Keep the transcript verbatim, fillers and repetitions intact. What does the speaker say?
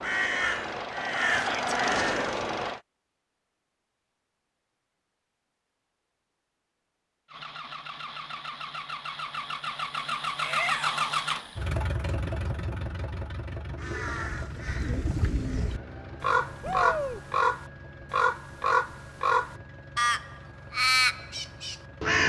(no speech)